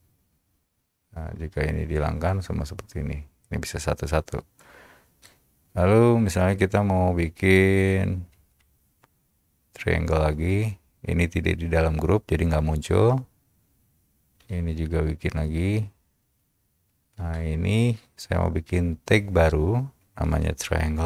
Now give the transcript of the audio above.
Nah, jika ini dihilangkan sama seperti ini bisa satu-satu. Lalu misalnya kita mau bikin triangle lagi, ini tidak di dalam grup jadi nggak muncul. Ini juga bikin lagi. Nah, ini saya mau bikin tag baru namanya triangle